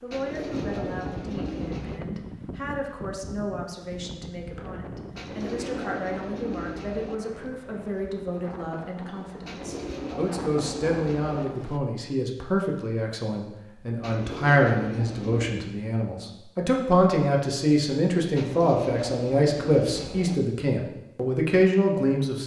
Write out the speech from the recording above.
The lawyer who read aloud the deed he had penned had, of course, no observation to make upon it, and Mr. Cartwright only remarked that it was a proof of very devoted love and confidence. Oates goes steadily on with the ponies. He is perfectly excellent and untiring in his devotion to the animals. I took Ponting out to see some interesting thaw effects on the ice cliffs east of the camp, with occasional gleams of